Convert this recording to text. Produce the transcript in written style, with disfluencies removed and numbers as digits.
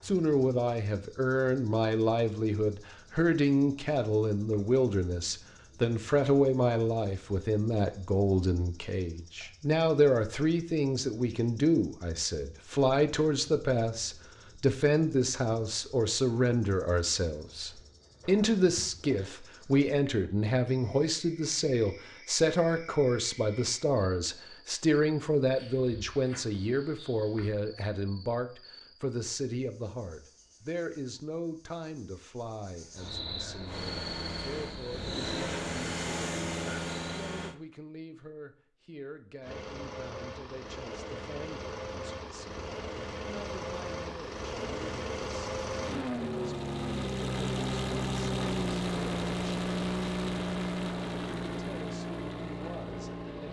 Sooner would I have earned my livelihood herding cattle in the wilderness than fret away my life within that golden cage. Now there are 3 things that we can do, I said. Fly towards the pass, defend this house, or surrender ourselves. Into the skiff we entered, and having hoisted the sail, set our course by the stars, steering for that village whence a year before we had embarked for the city of the heart. There is no time to fly, as we say. Therefore, we can leave her here, gagged and bound till they chase the fanboys, we say.